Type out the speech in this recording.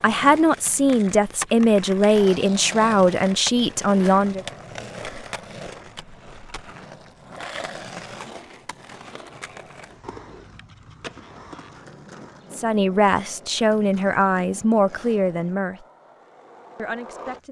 I had not seen death's image laid in shroud and sheet on yonder. Sunny rest shone in her eyes more clear than mirth. Her unexpected